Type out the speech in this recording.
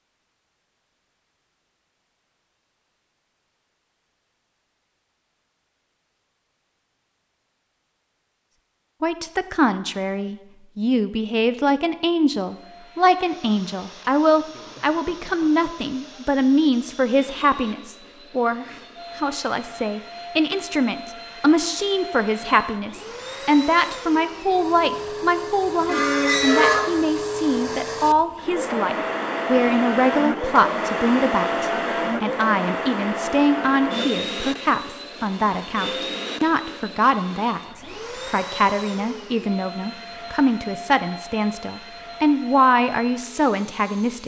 Quite to the contrary. You behaved like an angel. Like an angel. I will become nothing but a means for his happiness, or, how shall I say, an instrument, a machine for his happiness, and that for my whole life, and that he may see that all his life we are in a regular plot to bring it about, and I am even staying on here, perhaps, on that account. Not forgotten that, cried Katerina Ivanovna, coming to a sudden standstill. And why are you so antagonistic?